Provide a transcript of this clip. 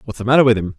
What's the matter with him?